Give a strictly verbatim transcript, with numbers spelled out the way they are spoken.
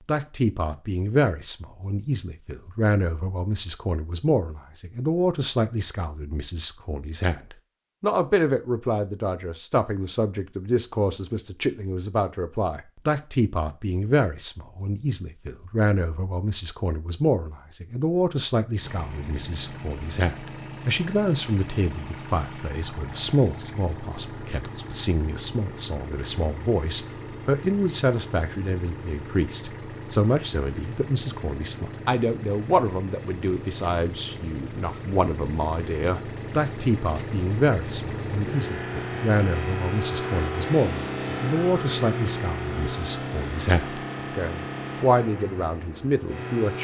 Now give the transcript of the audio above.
Black Teapot, being very small and easily filled, ran over while Missus Corney was moralizing, and the water slightly scalded Missus Corney's hand. "Not a bit of it," replied the Dodger, stopping the subject of discourse as Mister Chitling was about to reply. Black Teapot, being very small and easily filled, ran over while Missus Corney was moralizing, and the water slightly scalded Missus Corney's hand. As she glanced from the table to the fireplace, where the smallest of all possible kettles was singing a small song in a small voice, her inward satisfaction evidently increased. So much so, indeed, that Missus Corney smiled. "I don't know one of them that would do it besides you. Not one of them, my dear." Black Teapot, being very small and easily filled, ran over while Missus Corney was moralizing, and the water slightly scalded Missus Corney's hand. Uh, why did he get around his middle? If you are